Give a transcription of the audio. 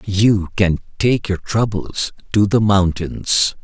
You can take your troubles to the mountains.